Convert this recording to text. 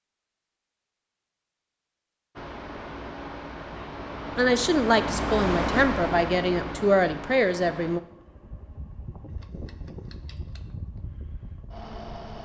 And I shouldn't like to spoil my temper by getting up too early prayers every morning.